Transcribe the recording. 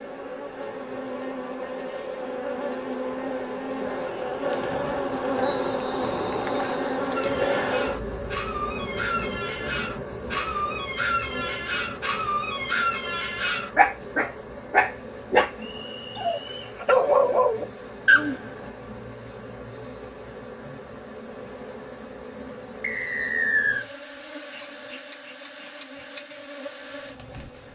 (no speech)